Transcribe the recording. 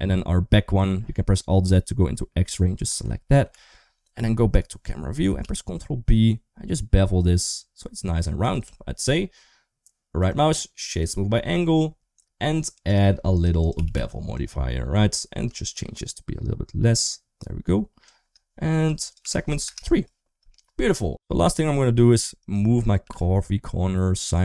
And then our back one, you can press Alt-Z to go into X-ray, just select that. And then go back to camera view and press Ctrl-B. I just bevel this so it's nice and round, I'd say. Right mouse, shade smooth by angle, and add a little bevel modifier, right? And just change this to be a little bit less. There we go. And segments 3. Beautiful. The last thing I'm going to do is move my curvy corner side